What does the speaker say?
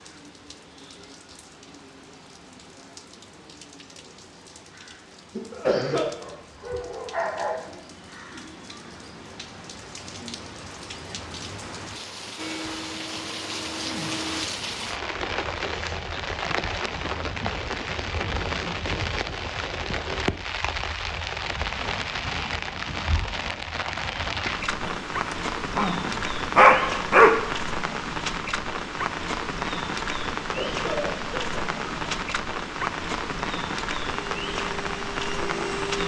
(no speech)